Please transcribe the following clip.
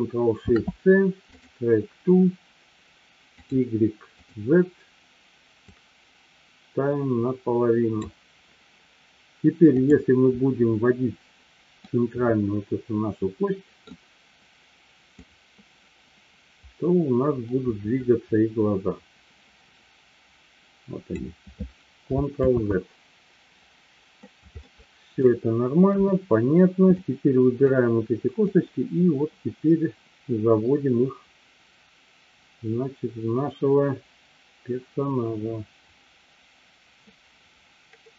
Ctrl Shift C, Track 2, Y, Z, ставим наполовину. Теперь, если мы будем вводить центральную вот эту нашу кость, то у нас будут двигаться и глаза. Вот они. Ctrl-Z. Все это нормально, понятно. Теперь выбираем вот эти косточки и вот теперь заводим их, значит, в нашего персонажа.